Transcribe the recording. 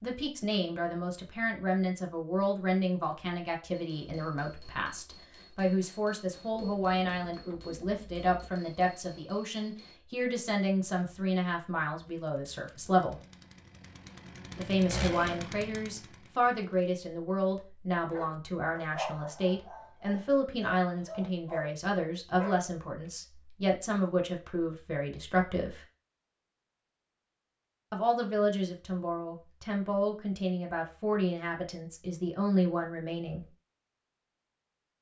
The peaks named are the most apparent remnants of a world-rending volcanic activity in the remote past, by whose force this whole Hawaiian island group was lifted up from the depths of the ocean, here descending some 3.5 miles below the surface level. The famous Hawaiian craters, far the greatest in the world, now belong to our national estate, and the Philippine Islands contain various others of less importance, yet some of which have proved very destructive. Of all the villages of Tomboro, Tempo, containing about 40 inhabitants, is the only one remaining.